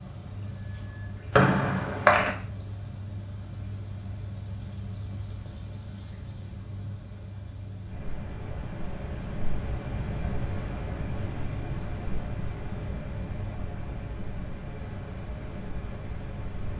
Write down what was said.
(no speech)